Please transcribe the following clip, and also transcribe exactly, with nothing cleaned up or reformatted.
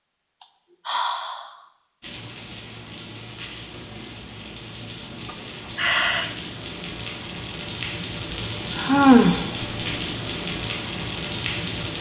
Hmm.